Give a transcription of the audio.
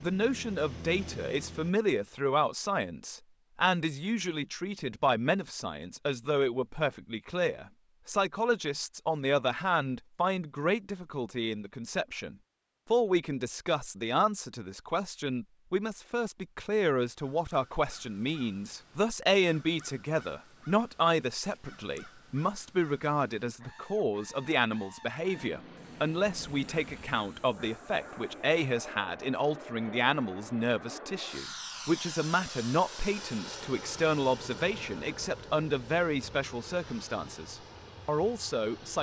The notion of data is familiar throughout science, and is usually treated by men of science as though it were perfectly clear. Psychologists, on the other hand, find great difficulty in the conception. Before we can discuss the answer to this question, we must first be clear as to what our question means. Thus, A and B together, not either separately, must be regarded as the cause of the animal's behavior, unless we take account of the effect which A has had in altering the animal's nervous tissue, which is a matter not patent to external observation except under very special circumstances. Are also